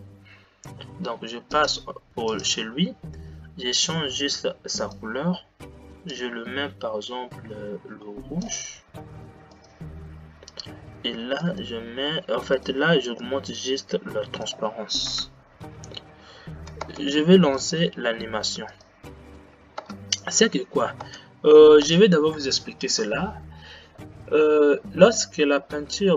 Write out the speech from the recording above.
Donc je passe chez lui, j'échange juste sa couleur, je le mets par exemple le rouge, et là je mets, en fait là j'augmente juste la transparence. Je vais lancer l'animation. C'est que quoi, je vais d'abord vous expliquer cela. Lorsque la peinture